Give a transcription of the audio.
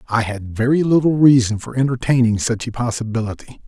I had very little reason for entertaining such a possibility.